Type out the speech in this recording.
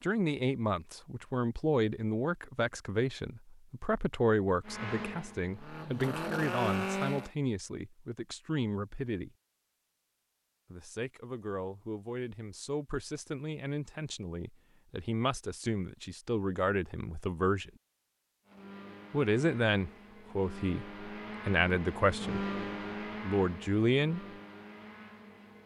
During the 8 months which were employed in the work of excavation, the preparatory works of the casting had been carried on simultaneously with extreme rapidity. For the sake of a girl who avoided him so persistently and intentionally that he must assume that she still regarded him with aversion. "What is it then?" quoth he, and added the question, "Lord Julian?"